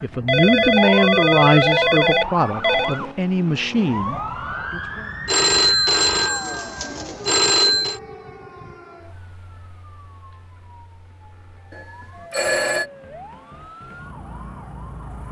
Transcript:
If a new demand arises for the product of any machine,